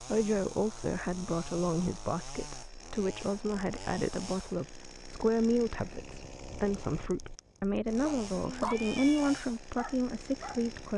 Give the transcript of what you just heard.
Ojo also had brought along his basket, to which Ozma had added a bottle of square meal tablets and some fruit. I made another law forbidding anyone from plucking a 6-leaved clover.